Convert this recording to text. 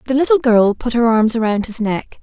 The little girl put her arms around his neck